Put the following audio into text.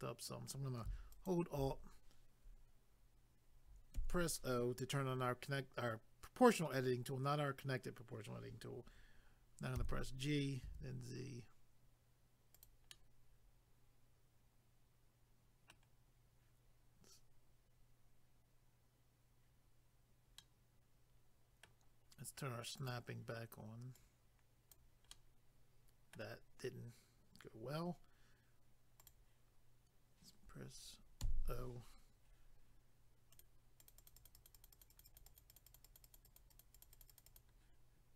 backed up some. So I'm going to hold Alt, press O to turn on our proportional editing tool, not our connected proportional editing tool. Now I'm going to press G, then Z. Let's turn our snapping back on. That didn't go well. Let's press O.